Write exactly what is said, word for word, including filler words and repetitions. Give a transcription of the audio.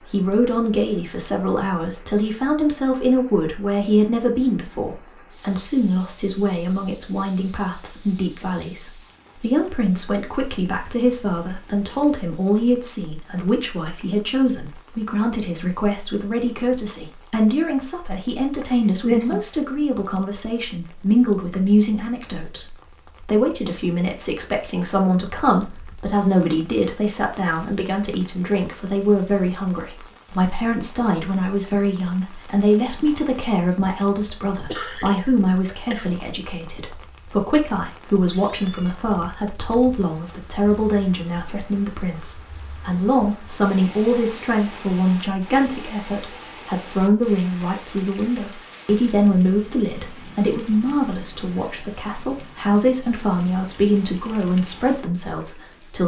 He rode on gaily for several hours till he found himself in a wood where he had never been before, and soon lost his way among its winding paths and deep valleys. The young prince went quickly back to his father and told him all he had seen and which wife he had chosen. We granted his request with ready courtesy, and during supper he entertained us with yes. most agreeable conversation, mingled with amusing anecdotes. They waited a few minutes expecting someone to come, but as nobody did, they sat down and began to eat and drink, for they were very hungry. My parents died when I was very young, and they left me to the care of my eldest brother, by whom I was carefully educated. For Quickeye, who was watching from afar, had told Long of the terrible danger now threatening the prince, and Long, summoning all his strength for one gigantic effort, had thrown the ring right through the window. Lady then removed the lid, and it was marvellous to watch the castle, houses and farmyards begin to grow and spread themselves, till